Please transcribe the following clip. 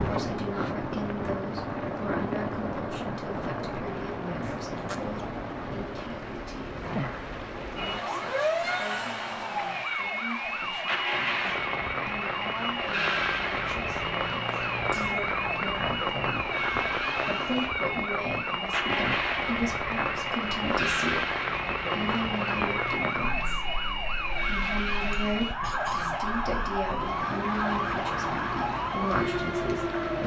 However, I do not reckon those who are under compulsion to affect purity of manners and full integrity among such, those who have a genuine profession of faith, and all who are virtuous and noble. But think what you may of this man. He was perhaps content to see it, even when he looked in the glass, and had not a very distinct idea what the underlying features might be in Marston's.